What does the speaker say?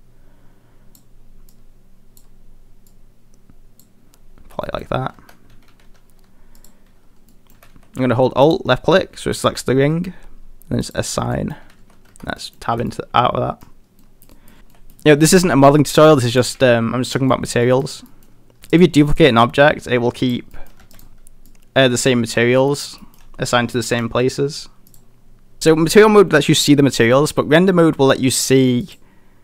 Probably like that. I'm going to hold Alt, left click, so it selects the ring, and just assign. Let's tab out of that. You know, this isn't a modeling tutorial, this is just, I'm just talking about materials. If you duplicate an object, it will keep the same materials assigned to the same places. So material mode lets you see the materials, but render mode will let you see